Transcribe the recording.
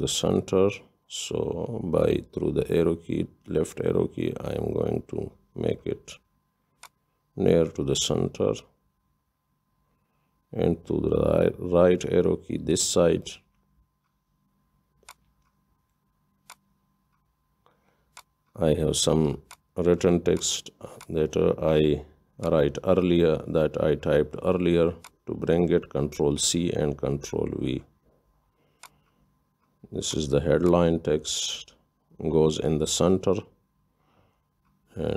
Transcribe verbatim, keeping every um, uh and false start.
the center. So by through the arrow key, left arrow key, I am going to make it near to the center, and to the right, right arrow key this side, I have some written text that uh, I write earlier, that I typed earlier. To bring it, Control C and Control V. This is the headline text, goes in the center, and